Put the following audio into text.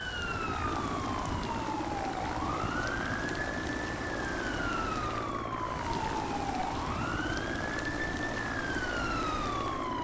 (no speech)